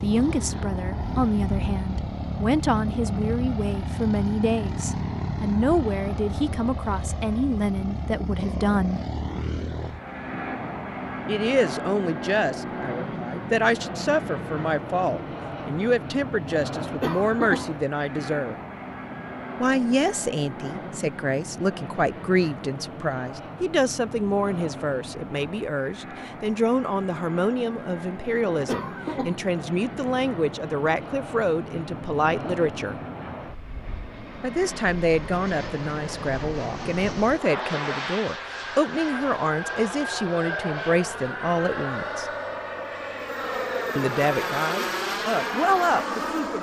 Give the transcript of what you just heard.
The youngest brother, on the other hand, went on his weary way for many days, and nowhere did he come across any linen that would have done. "It is only just," I replied, "that I should suffer for my fault, and you have tempered justice with more mercy than I deserve." "Why, yes, Auntie," said Grace, looking quite grieved and surprised. "He does something more in his verse, it may be urged, than drone on the harmonium of imperialism and transmute the language of the Ratcliffe Road into polite literature." By this time they had gone up the nice gravel walk, and Aunt Martha had come to the door, opening her arms as if she wanted to embrace them all at once. "And the davit guy? Up, well up, the food